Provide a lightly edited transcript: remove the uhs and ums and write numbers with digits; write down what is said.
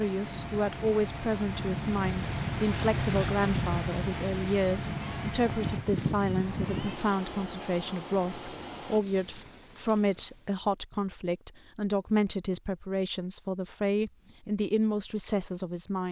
Marius, who had always present to his mind the inflexible grandfather of his early years, interpreted this silence as a profound concentration of wrath, albeit from it a hot conflict, and augmented his preparations for the fray in the inmost recesses of his mind.